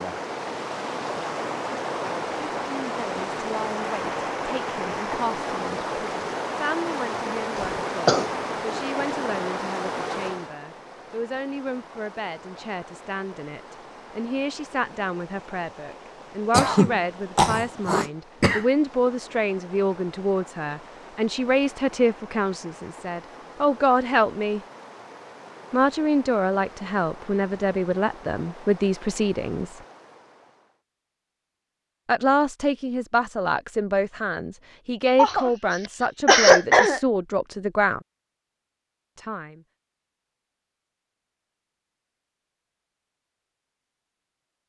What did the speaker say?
Take him and cast him into prison. Samuel went to hear the word of God, but she went alone into her little chamber. There was only room for a bed and chair to stand in it, and here she sat down with her prayer book, and while she read with a pious mind, the wind bore the strains of the organ towards her, and she raised her tearful countenance and said, "Oh God, help me!" Marjorie and Dora liked to help whenever Debbie would let them with these proceedings. At last, taking his battle-axe in both hands, he gave Colbrand such a blow that his sword dropped to the ground.